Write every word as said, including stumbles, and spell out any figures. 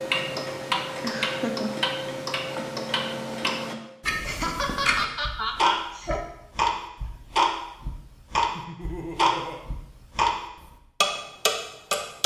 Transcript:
(no speech)